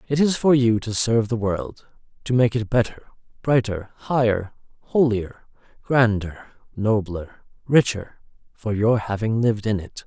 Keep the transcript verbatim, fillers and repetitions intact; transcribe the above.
It is for you to serve the world, to make it better, brighter, higher, holier, grander, nobler, richer, for your having lived in it.